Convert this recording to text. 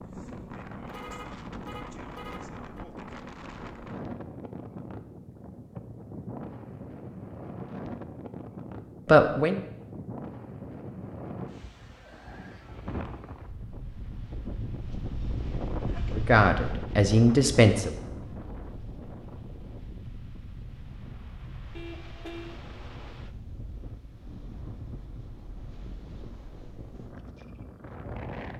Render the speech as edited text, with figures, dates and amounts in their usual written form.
But when... regarded as indispensable.